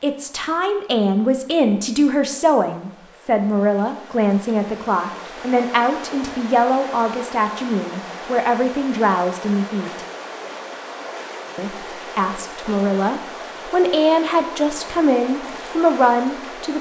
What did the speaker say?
"It's time Anne was in to do her sewing," said Marilla, glancing at the clock, and then out into the yellow August afternoon where everything drowsed in the heat. asked Marilla, when Anne had just come in from a run to the